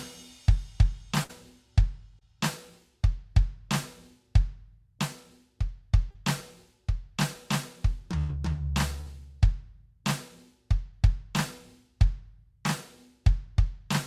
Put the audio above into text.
(no speech)